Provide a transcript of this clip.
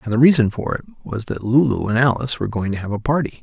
And the reason for it was that Lulu and Alice were going to have a party.